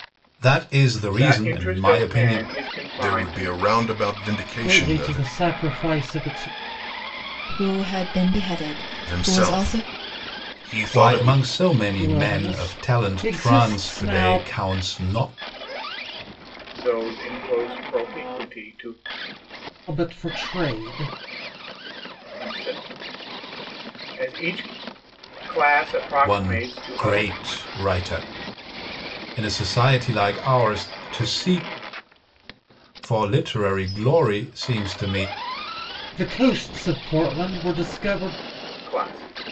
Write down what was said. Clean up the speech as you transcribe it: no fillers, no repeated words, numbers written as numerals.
That is the reason, in my opinion, there would be a roundabout vindication of the sacrifice of who had been beheaded himself. Who was also he thought among so many men of talent, France today counts not those in close propinquity to but for trade. As each class approximates one great writer. In a society like ours, to seek for literary glory seems to me. The coasts of Portland were discovered. Class.